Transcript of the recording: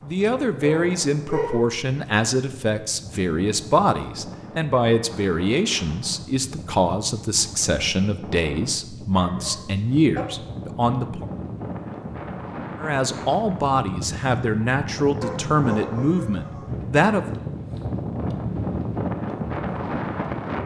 The other varies in proportion as it affects various bodies, and by its variations is the cause of the succession of days, months, and years on the planet. Whereas all bodies have their natural determinate movement, that of